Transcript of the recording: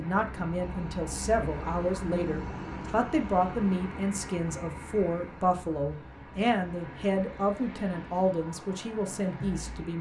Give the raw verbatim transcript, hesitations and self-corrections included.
did not come in until several hours later, but they brought the meat and skins of four buffalo and the head of Lieutenant Alden's, which he will send east to be